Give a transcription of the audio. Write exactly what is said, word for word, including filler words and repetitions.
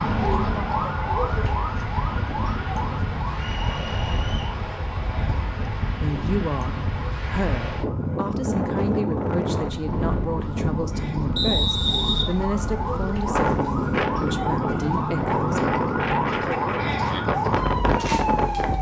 And you are her. After some kindly reproach that she had not brought her troubles to him at first, the minister performed a ceremony which found deep echoes.